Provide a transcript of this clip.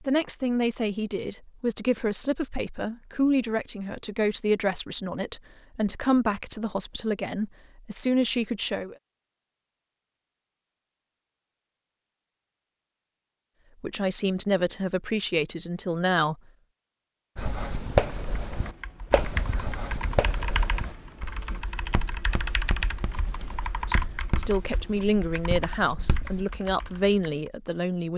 The next thing they say he did was to give her a slip of paper, coolly directing her to go to the address written on it, and to come back to the hospital again as soon as she could show, which I seemed never to have appreciated until now. Still kept me lingering near the house and looking up vainly at the lonely window.